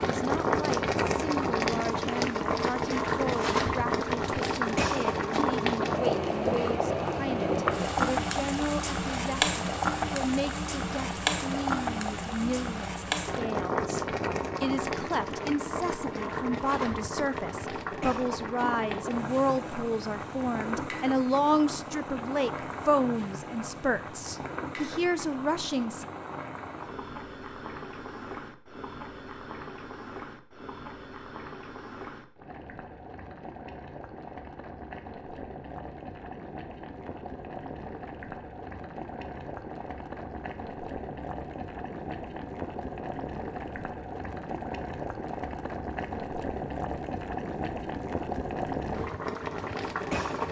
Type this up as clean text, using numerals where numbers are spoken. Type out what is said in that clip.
It's not like a single large animal darting forward, rapidly twisting its tail and leaving its wake in waves behind it, but a general epizecta that makes the deck gleam with millions of scales. It is cleft incessantly from bottom to surface. Bubbles rise and whirlpools are formed, and a long strip of lake foams and spurts. He hears a rushing sound.